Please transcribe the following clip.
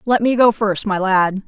Let me go first, my lad.